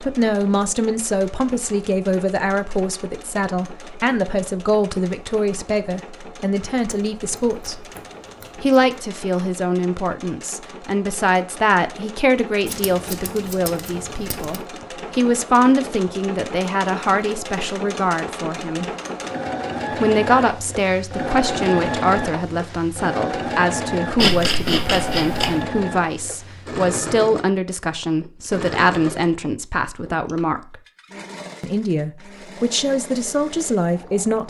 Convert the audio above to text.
But no, Masterman So pompously gave over the Arab horse with its saddle and the purse of gold to the victorious beggar, and then turned to leave the sports. He liked to feel his own importance, and besides that, he cared a great deal for the goodwill of these people. He was fond of thinking that they had a hearty special regard for him. When they got upstairs, the question which Arthur had left unsettled, as to who was to be president and who vice, was still under discussion, so that Adam's entrance passed without remark. India, which shows that a soldier's life is not